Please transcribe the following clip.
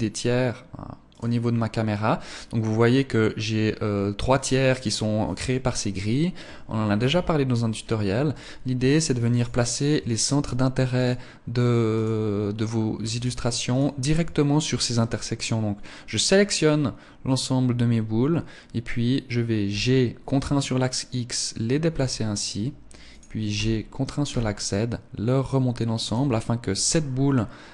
des tiers au niveau de ma caméra. Donc vous voyez que j'ai 3 tiers qui sont créés par ces grilles. On en a déjà parlé dans un tutoriel. L'idée c'est de venir placer les centres d'intérêt de vos illustrations directement sur ces intersections. Donc je sélectionne l'ensemble de mes boules et puis je vais G, contraint sur l'axe X, les déplacer ainsi. Puis G, contraint sur l'axe Z, leur remonter l'ensemble afin que cette boule